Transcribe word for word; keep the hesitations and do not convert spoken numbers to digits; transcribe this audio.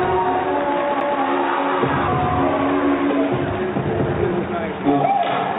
(no speech)